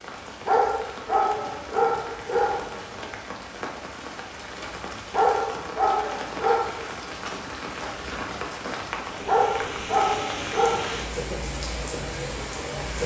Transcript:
(no speech)